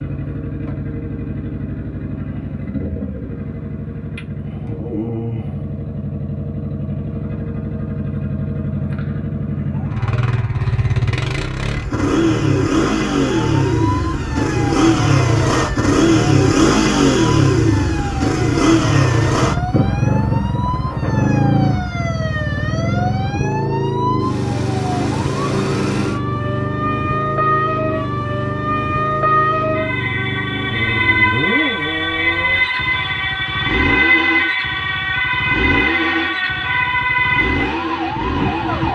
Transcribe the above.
(no speech)